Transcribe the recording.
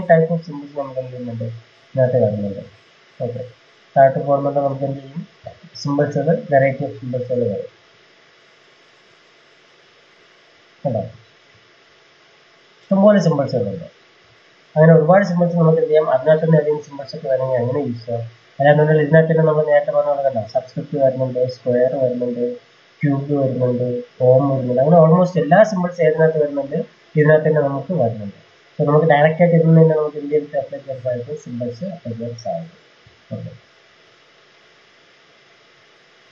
Type of symbols നമുക്ക് എന്ത് ചെയ്യുന്നുണ്ട്, ഇതിനകത്ത് കാണുന്നുണ്ട്. ഓക്കെ, താഴോട്ട് പോകുമ്പോൾ നമുക്ക് എന്ത് ചെയ്യും, സിമ്പിൾസുകൾ, വെറൈറ്റി ഓഫ് സിമ്പിൾസുകൾ വരും കേട്ടോ. ഇഷ്ടംപോലെ സിമ്പിൾസുകളുണ്ട്. അങ്ങനെ ഒരുപാട് സിമ്പിൾസ് നമുക്ക് എന്ത് ചെയ്യാം, അതിനകത്ത് തന്നെ ഏതെങ്കിലും സിമ്പിൾസ് ഒക്കെ വേണമെങ്കിൽ അങ്ങനെ യൂസ് ചെയ്യാം. അല്ലാന്നുണ്ടെങ്കിൽ ഇതിനകത്ത് തന്നെ നമ്മൾ നേരത്തെ പറഞ്ഞ പോലെ കണ്ടോ, സബ്സ്ക്രിപ്റ്റ് വരുന്നുണ്ട്, സ്ക്വയർ വരുന്നുണ്ട്, ക്യൂബ് വരുന്നുണ്ട്, ഫോം വരുന്നുണ്ട്. അങ്ങനെ ഓൾമോസ്റ്റ് എല്ലാ സിമ്പിൾസ് ഏതിനകത്ത് വരുന്നുണ്ട്, ഇതിനകത്ത് തന്നെ നമുക്ക് വരുന്നുണ്ട്. സോ നമുക്ക് ഡയറക്റ്റ് ആയിട്ട് ഇതിൽ നിന്ന് തന്നെ നമുക്ക് എന്ത് ചെയ്തിട്ട് അപ്ലൈ ചെയ്യാൻ സിമ്പിൾസ് അപ്ലൈ ചെയ്യാൻ സാധിക്കും. ഓക്കെ.